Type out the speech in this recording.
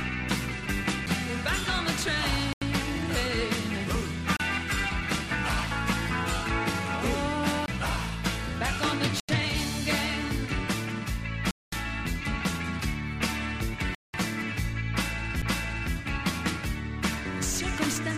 (no speech)